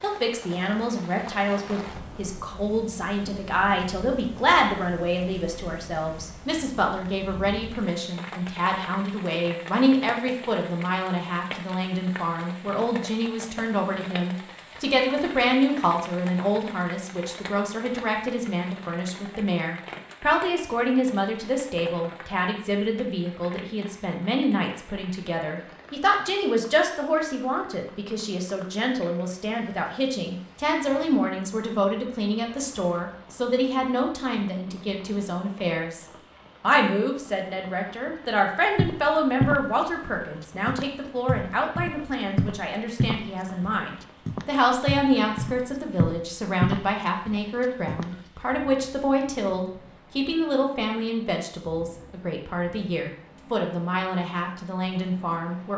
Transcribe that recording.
He'll fix the animals and reptiles with his cold scientific eye till they'll be glad to run away and leave us to ourselves." Mrs. Butler gave a ready permission, and Tad hounded away, running every foot of the 1.5 miles to the Langdon farm, where old Jinny was turned over to him, together with a brand new halter and an old harness which the grocer had directed his man to furnish with the mare. Proudly escorting his mother to the stable, Tad exhibited the vehicle that he had spent many nights putting together. He thought Jinny was just the horse he wanted, because she is so gentle and will stand without hitching. Tad's early mornings were devoted to cleaning up the store, so that he had no time then to give to his own affairs. "I move," said Ned Rector, "that our friend and fellow member, Walter Perkins, now take the floor and outline the plans which I understand he has in mind." The house lay on the outskirts of the village, surrounded by 1/2 acre of ground, part of which the boy tilled, keeping the little family in vegetables a great part of the year. Foot of the 1.5 miles to the Langdon farm, where